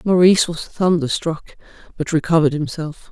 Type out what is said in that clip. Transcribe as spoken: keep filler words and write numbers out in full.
Maurice was thunderstruck, but recovered himself.